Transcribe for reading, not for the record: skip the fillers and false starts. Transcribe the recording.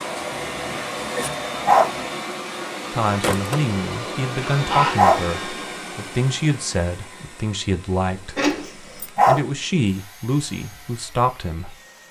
Times on the honeymoon, he had begun talking with her, of things she had said, of things she had liked. And it was she, Lucy, who stopped him.